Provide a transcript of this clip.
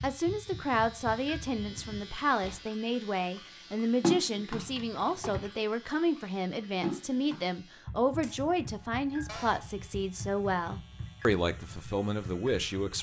As soon as the crowd saw the attendants from the palace they made way, and the magician, perceiving also that they were coming for him, advanced to meet them, overjoyed to find his plot succeed so well. Very like the fulfillment of the wish you expressed.